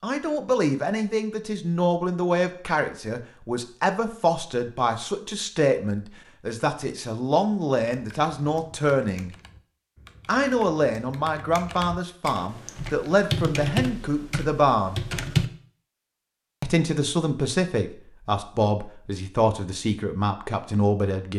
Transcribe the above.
I don't believe anything that is noble in the way of character was ever fostered by such a statement as that it's a long lane that has no turning. I know a lane on my grandfather's farm that led from the hen coop to the barn. Get into the Southern Pacific? Asked Bob as he thought of the secret map Captain Obed had given.